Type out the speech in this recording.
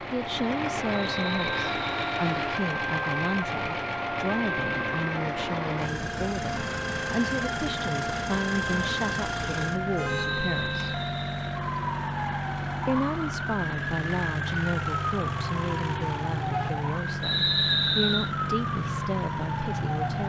The Chinese Saracen horse, under King Agramante, driving Arnold Charlemagne before them, until the Christians had finally been shut up within the walls of Paris. Though not inspired by large and noble thoughts in reading Villemain and Furioso, we are not deeply stirred by pity or terror.